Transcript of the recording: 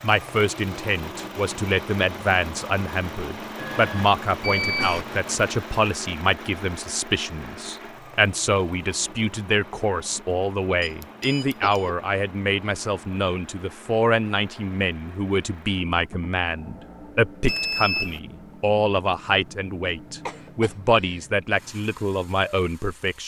My first intent was to let them advance unhampered, but Maka pointed out that such a policy might give them suspicions, and so we disputed their course all the way. In the hour, I had made myself known to the 94 men who were to be my command. A picked company, all of a height and weight, with bodies that lacked little of my own perfection.